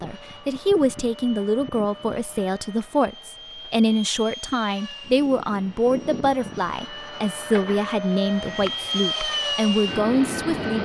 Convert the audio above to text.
that he was taking the little girl for a sail to the forts, and in a short time they were on board the Butterfly, as Sylvia had named the white sloop, and were going swiftly